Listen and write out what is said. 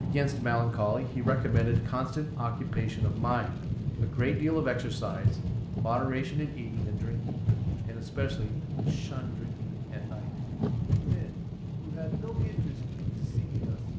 Against melancholy, he recommended constant occupation of mind, a great deal of exercise, moderation in eating and drinking, and especially shun drinking at night. Men who had no interest in seeing us